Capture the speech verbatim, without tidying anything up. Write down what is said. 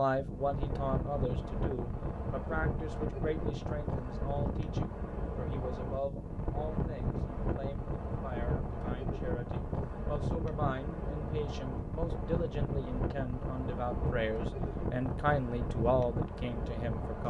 life what he taught others to do, a practice which greatly strengthens all teaching, for he was above all things inflamed with the fire of divine charity, of sober mind and patient, most diligently intent on devout prayers, and kindly to all that came to him for